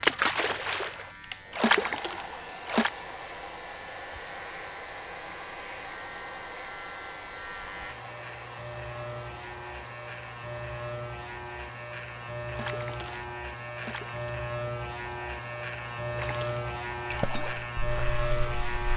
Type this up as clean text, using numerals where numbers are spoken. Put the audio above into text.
(no speech)